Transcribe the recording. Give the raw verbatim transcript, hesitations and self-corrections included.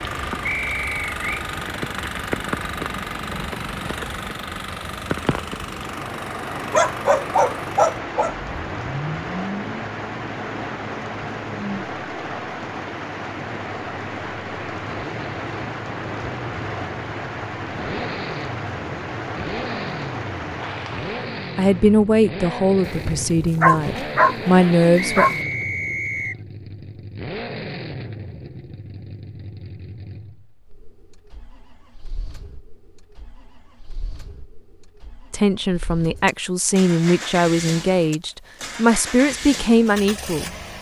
I had been awake the whole of the preceding night. My nerves were... tension from the actual scene in which I was engaged. My spirits became unequal.